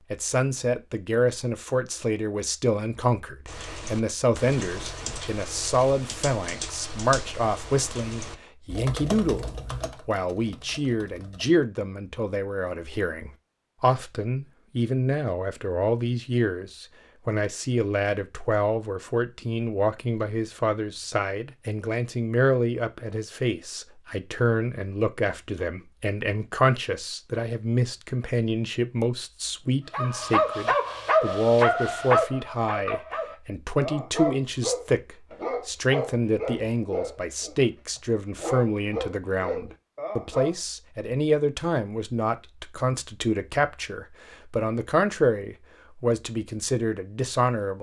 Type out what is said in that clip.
At sunset, the garrison of Fort Slater was still unconquered, and the South Enders, in a solid phalanx, marched off whistling Yankee Doodle, while we cheered and jeered them until they were out of hearing. Often, even now, after all these years, when I see a lad of 12 or 14 walking by his father's side and glancing merrily up at his face, I turn and look after them, and am conscious that I have missed companionship most sweet and sacred. The walls were 4 feet high and 22 inches thick, strengthened at the angles by stakes driven firmly into the ground. The place at any other time was not to constitute a capture, but on the contrary was to be considered a dishonorable